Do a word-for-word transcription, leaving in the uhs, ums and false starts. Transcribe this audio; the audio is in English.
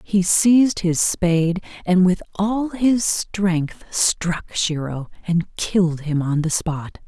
He seized his spade and with all his strength struck Shiro and killed him on the spot.